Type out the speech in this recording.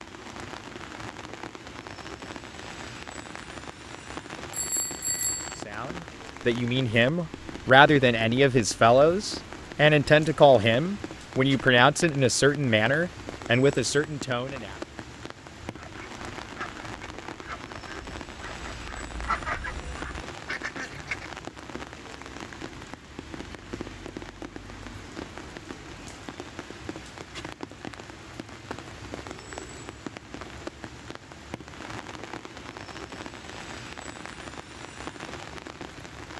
Sound that you mean him rather than any of his fellows, and intend to call him when you pronounce it in a certain manner and with a certain tone and accent.